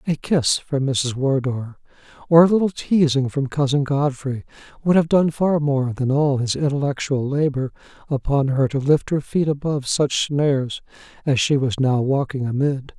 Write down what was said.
A kiss from Mrs. Wardour, or a little teasing from Cousin Godfrey, would have done far more than all his intellectual labor upon her to lift her feet above such snares as she was now walking amid.